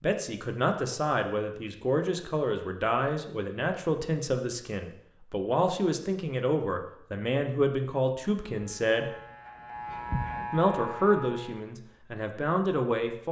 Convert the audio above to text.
Betsy could not decide whether these gorgeous colors were dyes or the natural tints of the skin, but while she was thinking it over, the man who had been called Tubekins said: "Melter heard those humans and have bounded away far